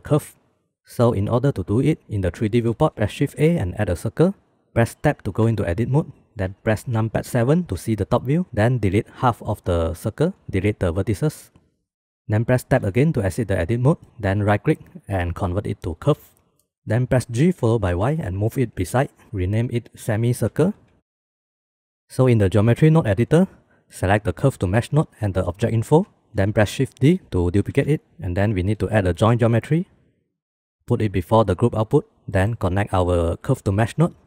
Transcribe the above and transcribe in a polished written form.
curve. So in order to do it, in the 3D viewport, press Shift A and add a circle. Press Tab to go into edit mode. Then press numpad 7 to see the top view. Then delete half of the circle, delete the vertices. Then press Tab again to exit the edit mode. Then right click and convert it to curve. Then press G followed by Y and move it beside. Rename it semicircle. So in the geometry node editor, select the curve to mesh node and the object info. Then press Shift D to duplicate it. And then we need to add a join geometry. Put it before the group output. Then connect our curve to mesh node